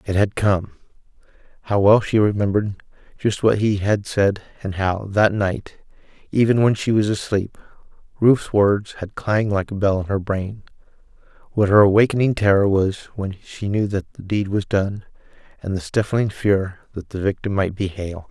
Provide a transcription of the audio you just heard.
It had come. How well she remembered just what he had said, and how, that night, even when she was asleep, Rufe's words had clanged like a bell in her brain. What her awakening terror was when she knew that the deed was done, and the stifling fear that the victim might be Hale.